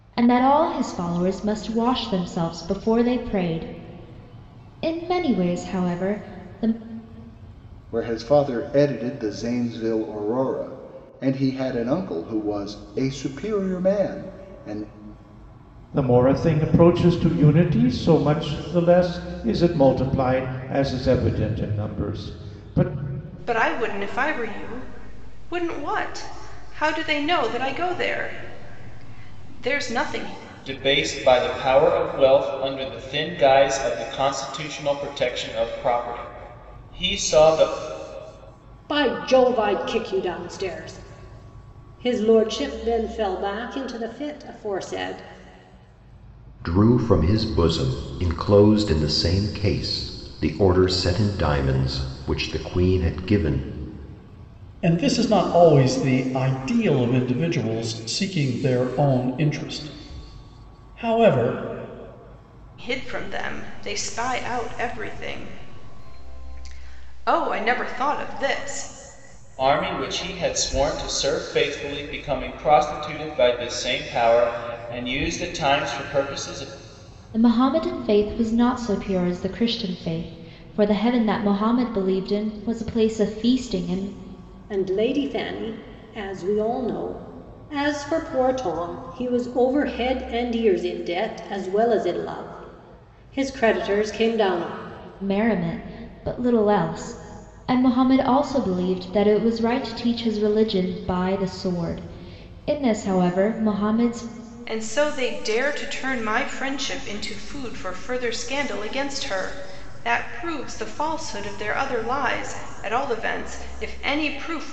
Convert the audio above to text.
and that all his followers must wash themselves before they prayed. In many ways, however, where his father edited the Zanesville Aurora, and he had an uncle who was a superior man, and the more a thing approaches to unity, so much the less is it multiplied, as is evident in numbers. But I wouldn't if I were you. Wouldn't what? How do they know that I go there? There's nothing. Debased by the power of wealth under the thin guise of the constitutional protection of property. He saw the... By Jove, I'd kick you downstairs. His lordship then fell back into the fit aforesaid, drew from his bosom, enclosed in the same case, the order set in diamonds which the Queen had given. And this is not always the ideal of individuals seeking their own interest. However, hid from them, they spy out everything. Oh, I never thought of this. Army which he had sworn to serve faithfully, becoming prostituted by this same power, and used at times for purposes of... The Mohammedan faith was not so pure as the Christian faith, for the heaven that Mohammed believed in was a place of feasting and Lady Fanny, as we all know. As for poor Tom, he was over head and ears in debt as well as in love. His creditors came down on merriment, but little else. And Mohammed also believed that it was right to teach his religion by the sword. In this, however, Mohammed's... And so they dare to turn my friendship into food for further scandal against her. That proves the falsehood of their other lies. At all events, if any proof